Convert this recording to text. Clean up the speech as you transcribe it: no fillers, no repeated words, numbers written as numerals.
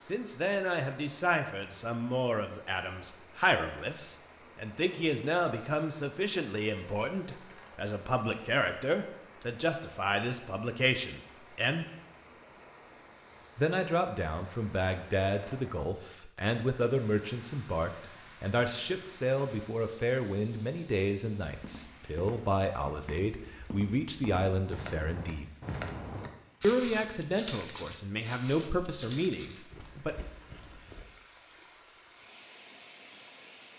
Since then I have deciphered some more of Adam's hieroglyphs, and think he has now become sufficiently important as a public character to justify this publication. And then I dropped down from Baghdad to the Gulf, and with other merchants embarked, and our ship sailed before a fair wind many days and nights, till, by Allah's aid, we reached the island of Serendib. Purely accidental, of course, and may have no purpose or meaning, but